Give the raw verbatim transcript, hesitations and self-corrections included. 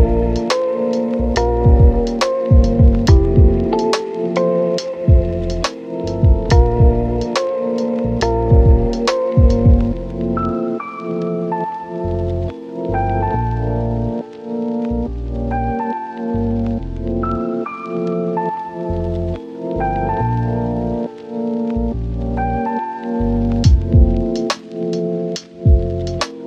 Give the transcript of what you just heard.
(no speech)